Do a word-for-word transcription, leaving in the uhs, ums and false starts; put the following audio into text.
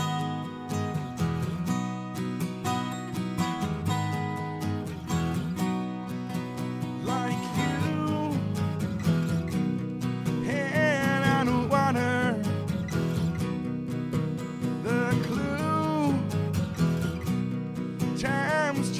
(no speech)